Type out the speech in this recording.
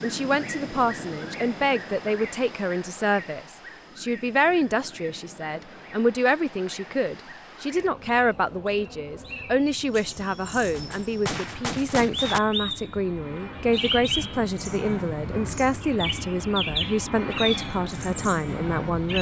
and she went to the parsonage and begged that they would take her into service. She would be very industrious, she said, and would do everything she could. She did not care about the wages, only she wished to have a home and be with good people. These lengths of aromatic greenery gave the greatest pleasure to the invalid and scarcely less to his mother, who spent the greater part of her time in that one room.